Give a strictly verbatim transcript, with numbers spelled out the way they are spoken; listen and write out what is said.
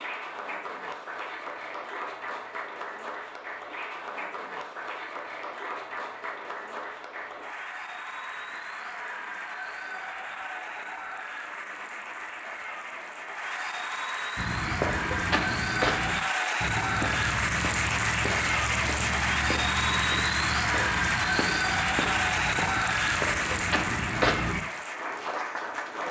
(no speech)